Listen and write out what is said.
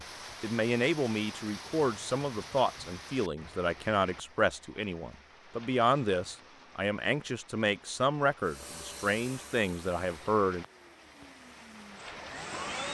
It may enable me to record some of the thoughts and feelings that I cannot express to anyone. But beyond this, I am anxious to make some record of the strange things that I have heard